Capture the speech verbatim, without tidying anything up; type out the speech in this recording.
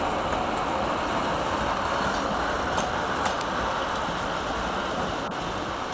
(no speech)